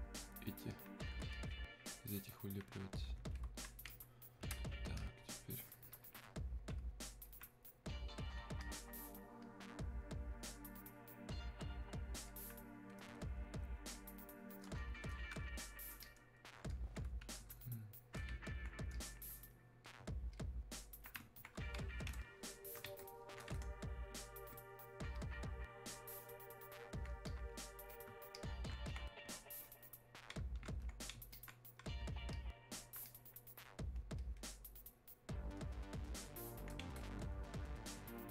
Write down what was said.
из этих вылепливать. Так, теперь